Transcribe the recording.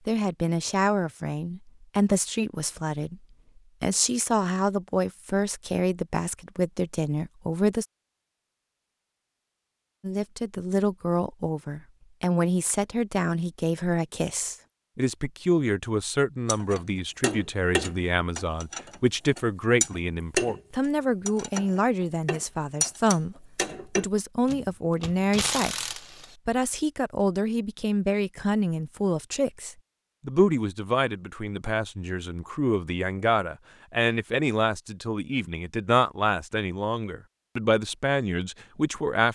There had been a shower of rain, and the street was flooded. As she saw how the boy first carried the basket with their dinner over the lifted the little girl over, and when he set her down, he gave her a kiss. It is peculiar to a certain number of these tributaries of the Amazon, which differ greatly in importance. Thumb never grew any larger than his father's thumb, which was only of ordinary size. But as he got older, he became very cunning and full of tricks. The booty was divided between the passengers and crew of the jangada, and if any lasted till the evening, it did not last any longer. By the Spaniards, which were after